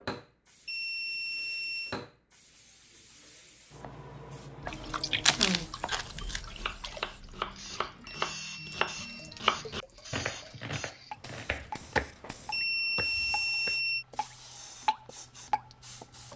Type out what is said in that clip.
(no speech)